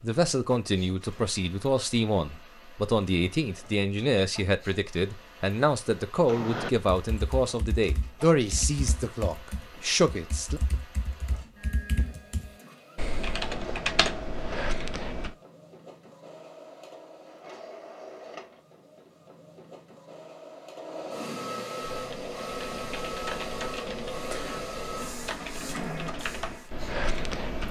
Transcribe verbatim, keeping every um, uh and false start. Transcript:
The vessel continued to proceed with all steam on, but on the eighteenth, the engineer she had predicted announced that the coal would give out in the course of the day. Dory seized the clock, shook it, sl-